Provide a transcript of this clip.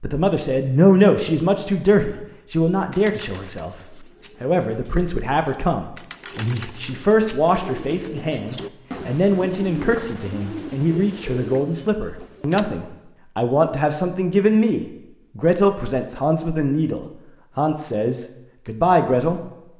But the mother said, "No, she is much too dirty. She will not dare to show herself." However, the prince would have her come, and she first washed her face and hands, and then went in and curtsied to him, and he reached her the golden slipper. "Nothing. I want to have something given me." Gretel presents Hans with a needle. Hans says, "Goodbye, Gretel."